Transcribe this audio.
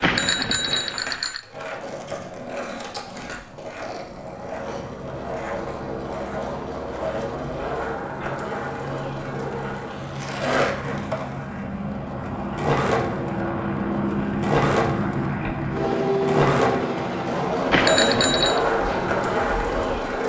(no speech)